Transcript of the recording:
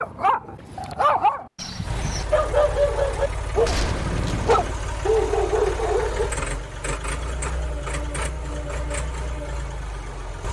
(no speech)